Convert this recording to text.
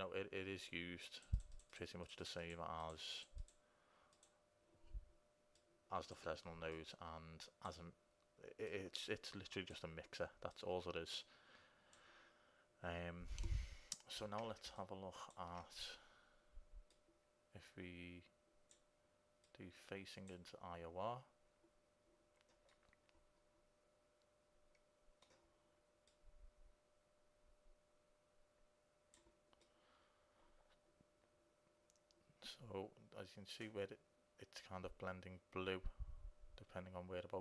No, it is used pretty much the same as the Fresnel node, and it's literally just a mixer. That's all it is. So now let's have a look at, if we do facing into IOR. So as you can see, where it's kind of blending blue depending on whereabouts